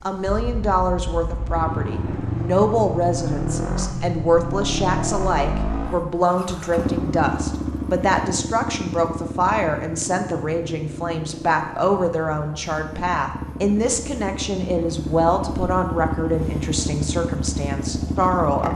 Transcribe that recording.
$1 million worth of property, noble residences, and worthless shacks alike were blown to drifting dust, but that destruction broke the fire and sent the raging flames back over their own charred path. In this connection, it is well to put on record an interesting circumstance. Sorrow